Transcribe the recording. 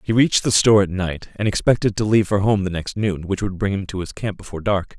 He reached the store at night and expected to leave for home the next noon, which would bring him to his camp before dark.